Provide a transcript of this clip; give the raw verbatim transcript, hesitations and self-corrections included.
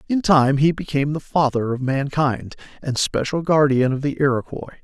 In time, he became the father of mankind and special guardian of the Iroquois.